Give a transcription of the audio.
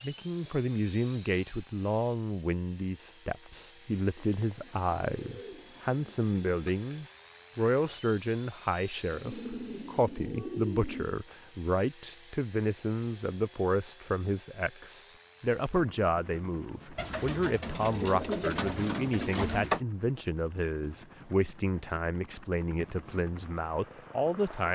Making for the museum gate with long, windy steps, he lifted his eyes. Handsome building, Royal Sturgeon High Sheriff, Coffee, the butcher, right to venisons of the forest from his ex. Their upper jaw they move. Wonder if Tom Rockford would do anything with that invention of his, wasting time explaining it to Flynn's mouth all the time.